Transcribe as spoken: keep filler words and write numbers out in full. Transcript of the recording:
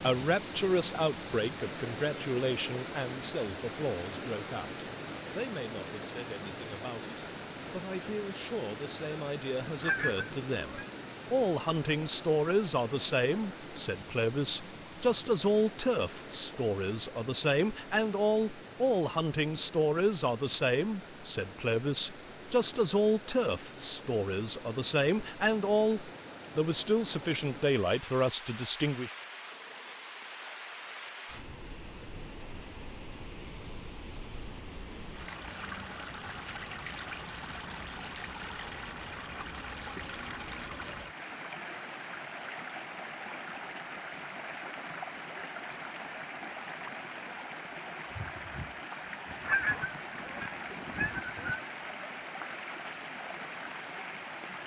A rapturous outbreak of congratulation and self-applause broke out. They may not have said anything about it, but I feel sure the same idea has occurred to them. "All hunting stories are the same," said Clovis, "just as all turf stories are the same, and all—" "All hunting stories are the same," said Clovis, "just as all turf stories are the same, and all—" There was still sufficient daylight for us to distinguish